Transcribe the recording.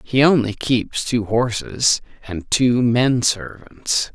He only keeps 2 horses and 2 men servants.